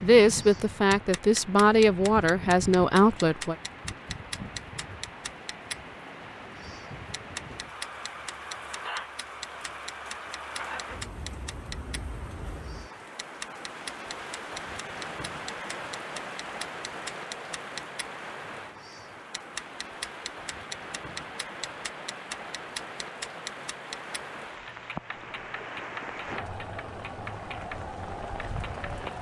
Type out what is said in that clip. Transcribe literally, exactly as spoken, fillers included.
This with the fact that this body of water has no outlet whatsoever.